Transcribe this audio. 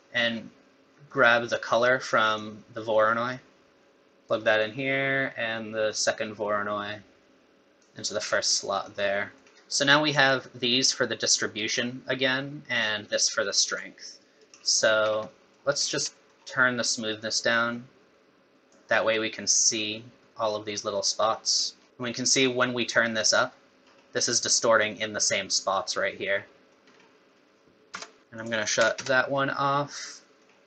and grab the color from the Voronoi, plug that in here, and the second Voronoi into the first slot there. So now we have these for the distribution again, and this for the strength. So let's just turn the smoothness down. That way we can see all of these little spots. And we can see when we turn this up, this is distorting in the same spots right here. And I'm going to shut that one off.